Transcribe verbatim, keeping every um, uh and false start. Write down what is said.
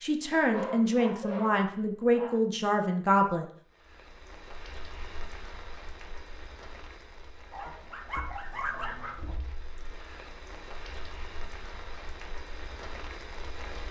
She turned and drank some wine from the great gold Jarvan goblet.